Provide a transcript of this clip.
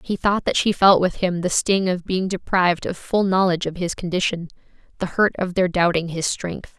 He thought that she felt with him the sting of being deprived of full knowledge of his condition, the hurt of their doubting his strength.